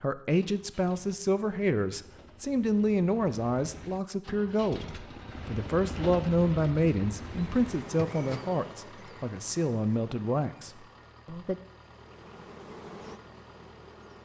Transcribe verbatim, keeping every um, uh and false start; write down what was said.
Her aged spouse's silver hairs seemed in Leonora's eyes locks of pure gold, for the first love known by maidens imprints itself on their hearts like a seal on melted wax. But